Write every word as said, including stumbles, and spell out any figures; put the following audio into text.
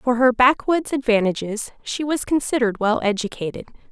For her backwoods advantages, she was considered well educated,